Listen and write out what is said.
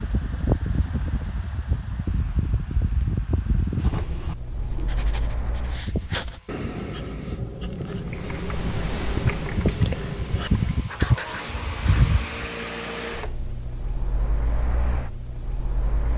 (no speech)